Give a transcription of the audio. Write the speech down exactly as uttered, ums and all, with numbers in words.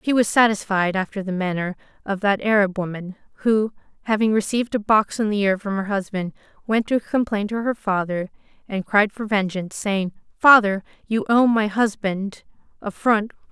He was satisfied after the manner of that Arab woman, who, having received a box on the ear from her husband, went to complain to her father, and cried for vengeance, saying, "Father, you owe my husband affront